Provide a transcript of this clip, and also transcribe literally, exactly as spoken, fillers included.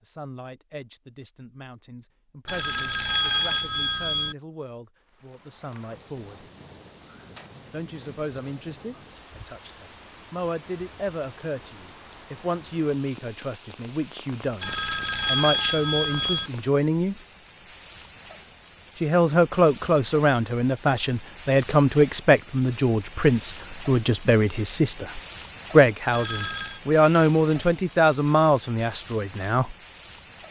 The sunlight edged the distant mountains, and presently this rapidly turning little world brought the sunlight forward. Don't you suppose I'm interested? I touched her. Moa, did it ever occur to you, if once you and Miko trusted me, which you don't, I might show more interest in joining you? She held her cloak close around her in the fashion they had come to expect from the George Prince who had just buried his sister. Greg Haldren, we are no more than twenty thousand miles from the asteroid now.